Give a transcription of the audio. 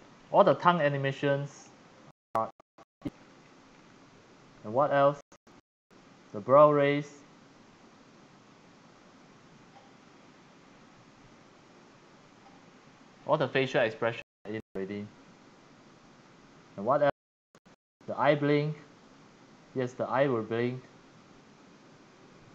all the tongue animations are. And what else? The brow raise. All the facial expressions are in already. And what else? The eye blink. Yes, the eye will blink.